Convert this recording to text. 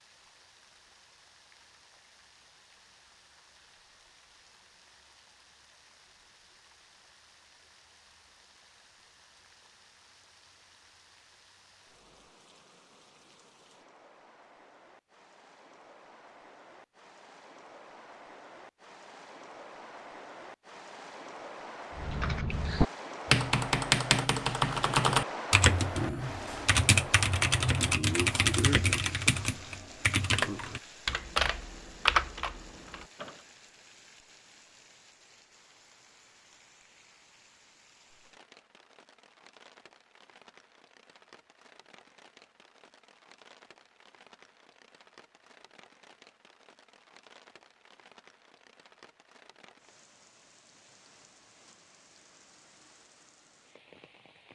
(no speech)